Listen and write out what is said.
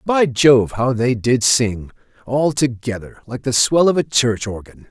By Jove, how they did sing, all together, like the swell of a church organ.